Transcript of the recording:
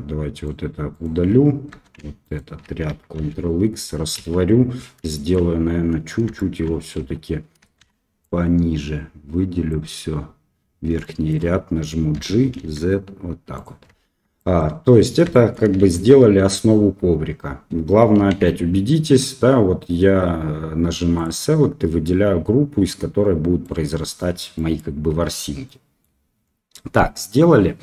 Давайте вот это удалю. Вот этот ряд Ctrl-X растворю. Сделаю, наверное, чуть-чуть его все-таки пониже. Выделю все. Верхний ряд нажму G, Z. Вот так вот. То есть это как бы сделали основу коврика. Главное опять убедитесь, да, вот я нажимаю Select и выделяю группу, из которой будут произрастать мои как бы ворсинки. Так, сделали.